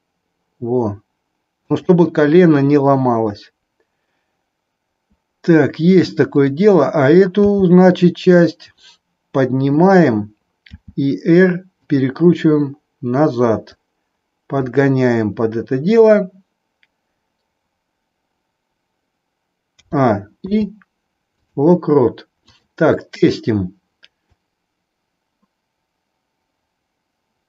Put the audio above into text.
Во. Ну, чтобы колено не ломалось. Так, есть такое дело. А эту, значит, часть поднимаем и R перекручиваем назад. Подгоняем под это дело. И локрот. Так, тестим.